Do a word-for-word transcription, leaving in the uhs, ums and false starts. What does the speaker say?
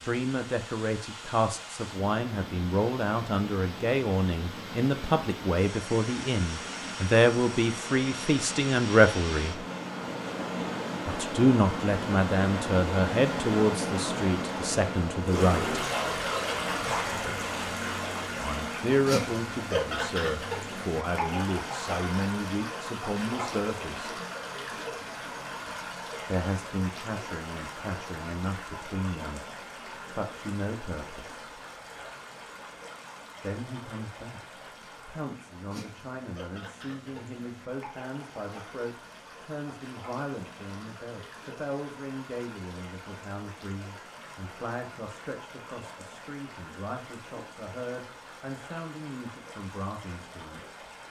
Prima-decorated casks of wine have been rolled out under a gay awning in the public way before the inn, and there will be free feasting and revelry. But do not let Madame turn her head towards the street, the second to the right. I'm clearer altogether, sir, for having lived so many weeks upon the surface. There has been chattering and pattering enough between them, but to no purpose. Then he comes back, pounces on the Chinaman and seizing him with both hands by the throat, turns him violently on the bed. The bells ring gaily in the little town breeze, and flags are stretched across the street, and rifle shots are heard, and sounding music from brass instruments.